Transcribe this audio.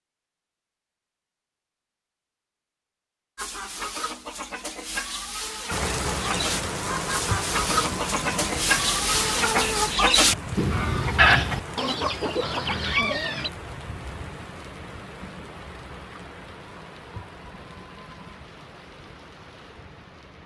(no speech)